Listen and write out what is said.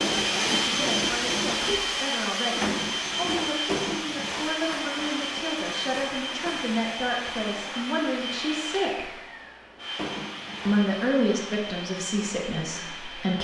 Shut up in the trunk in that dark place and wondering if she's sick. Among the earliest victims of seasickness